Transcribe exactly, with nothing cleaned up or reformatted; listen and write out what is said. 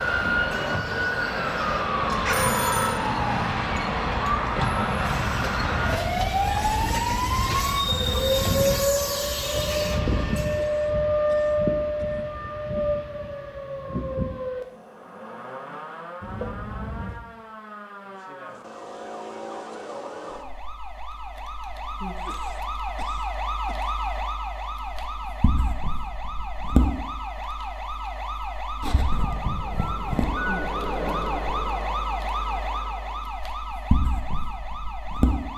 (no speech)